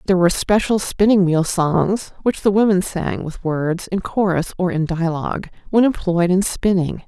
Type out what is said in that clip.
There were special spinning wheel songs, which the women sang with words in chorus or in dialogue when employed in spinning.